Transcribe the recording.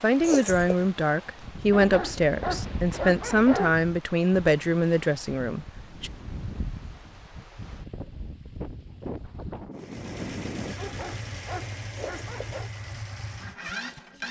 Finding the drawing-room dark, he went upstairs, and spent some time between the bedroom and the dressing-room.